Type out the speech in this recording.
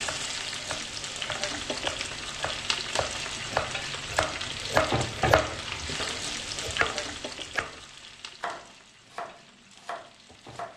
(no speech)